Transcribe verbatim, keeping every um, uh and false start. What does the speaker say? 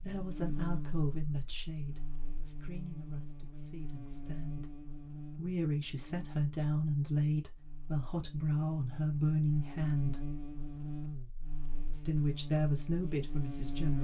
There was an alcove in that shade, screening a rustic seat and stand. Weary she sat her down and laid the hot brow on her burning hand, in which there was no bit for Missus General.